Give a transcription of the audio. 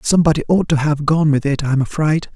Somebody ought to have gone with it, I'm afraid.